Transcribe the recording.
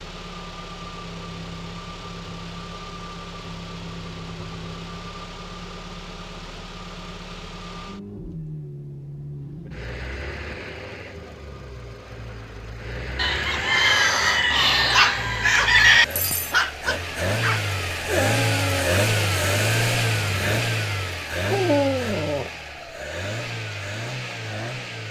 (no speech)